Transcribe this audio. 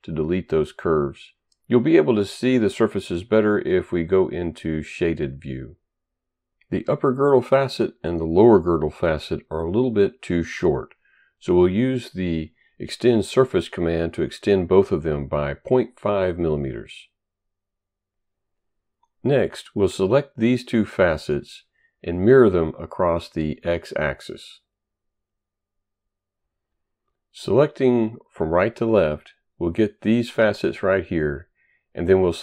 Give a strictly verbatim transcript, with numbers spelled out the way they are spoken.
to delete those curves. You'll be able to see the surfaces better if we go into shaded view. The upper girdle facet and the lower girdle facet are a little bit too short, so we'll use the extend surface command to extend both of them by zero point five millimeters. Next, we'll select these two facets and mirror them across the x-axis. Selecting from right to left, we'll get these facets right here, and then we'll